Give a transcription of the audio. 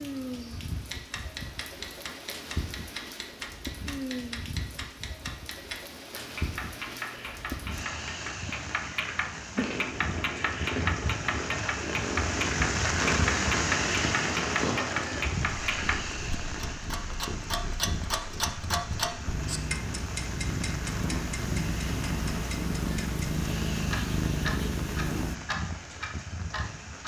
(no speech)